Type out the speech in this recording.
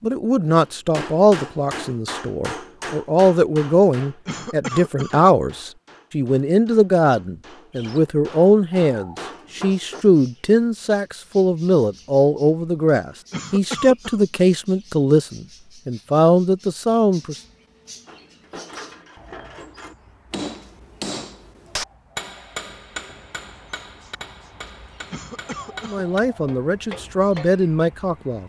But it would not stop all the clocks in the store, or all that were going at different hours. She went into the garden, and with her own hands she strewed 10 sacks full of millet all over the grass. He stepped to the casement to listen, and found that the sound my life on the wretched straw bed in my cockloft.